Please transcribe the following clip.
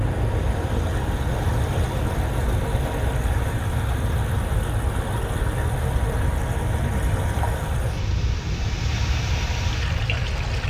(no speech)